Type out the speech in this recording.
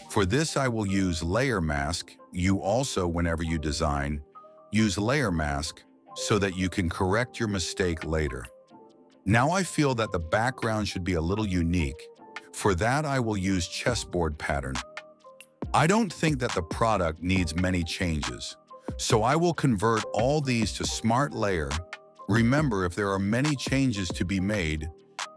For this, I will use layer mask. You also, whenever you design, use layer mask so that you can correct your mistake later. Now I feel that the background should be a little unique. For that, I will use chessboard pattern. I don't think that the product needs many changes, so I will convert all these to smart layer. Remember, if there are many changes to be made,